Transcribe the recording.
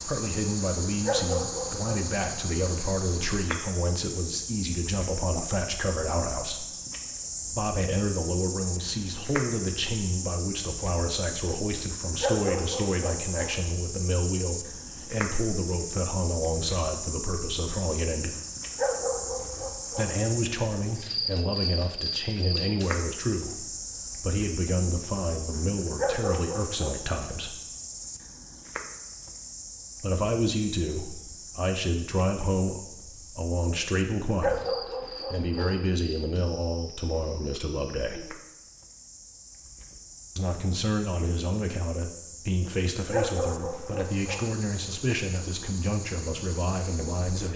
partly hidden by the leaves, he glided back to the other part of the tree from whence it was easy to jump upon a thatch-covered outhouse. Bob had entered the lower room, seized hold of the chain by which the flour sacks were hoisted from story to story by connection with the mill wheel, and pulled the rope that hung alongside for the purpose of hauling it in. That Anne was charming and loving enough to chain him anywhere was true, but he had begun to find the mill work terribly irksome at times. But if I was you two, I should drive home along straight and quiet, and be very busy in the mill all tomorrow, Mr. Loveday. He was not concerned on his own account at being face to face with her, but at the extraordinary suspicion that this conjuncture must revive in the minds of